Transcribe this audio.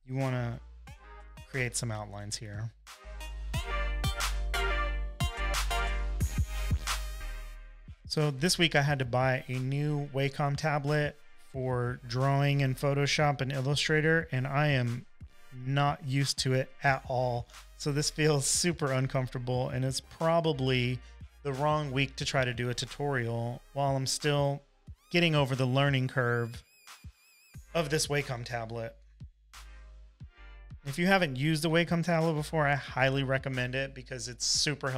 you want to create some outlines here. So this week I had to buy a new Wacom tablet for drawing in Photoshop and Illustrator, and I am not used to it at all. So this feels super uncomfortable, and it's probably the wrong week to try to do a tutorial while I'm still getting over the learning curve of this Wacom tablet. If you haven't used a Wacom tablet before, I highly recommend it because it's super helpful.